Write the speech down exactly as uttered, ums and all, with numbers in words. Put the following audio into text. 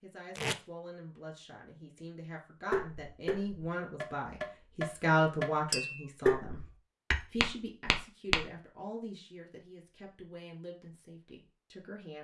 His eyes were swollen and bloodshot, and he seemed to have forgotten that anyone was by. He scowled at the watchers when he saw them. If he should be executed after all these years that he has kept away and lived in safety, took her hand.